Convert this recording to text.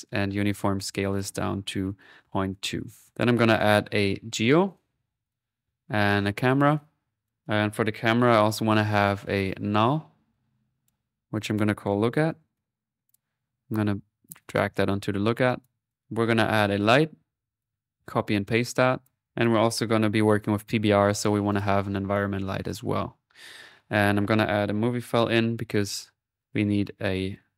and uniform scale is down to 0.2. Then I'm going to add a geo and a camera. And for the camera, I also want to have a null, which I'm going to call look at. I'm going to drag that onto the look at. We're going to add a light, copy and paste that. And we're also going to be working with PBR, so we want to have an environment light as well. And I'm going to add a movie file in because we need a